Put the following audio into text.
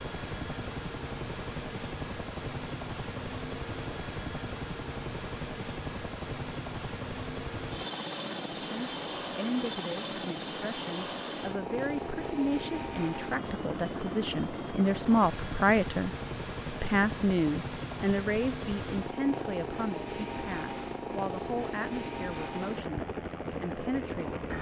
An indicative and expression of a very pertinacious and intractable disposition in their small proprietor. It's past noon, and the rays beat intensely upon the steep path, while the whole atmosphere was motionless and penetrated